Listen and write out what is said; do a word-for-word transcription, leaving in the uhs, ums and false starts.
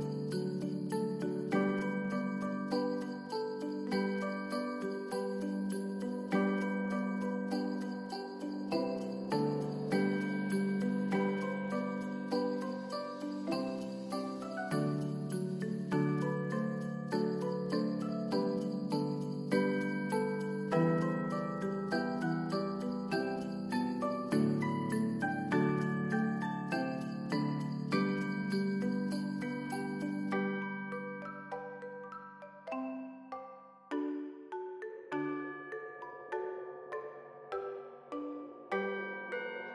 (no speech)